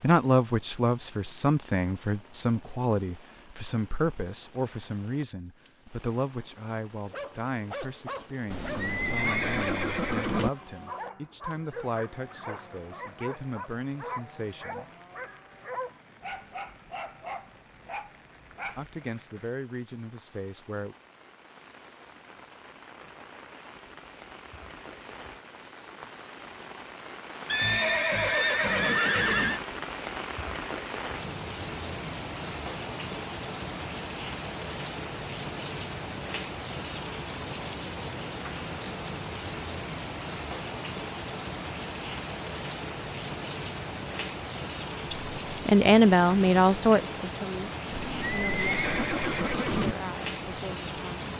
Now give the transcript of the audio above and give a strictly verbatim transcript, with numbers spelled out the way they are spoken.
Cannot love which loves for something, for some quality, for some purpose, or for some reason, but the love which I, while dying, first experienced when I saw my enemy and loved him. Each time the fly touched his face, it gave him a burning sensation. Knocked against the very region of his face where it And Annabelle made all sorts of some in her eyes before she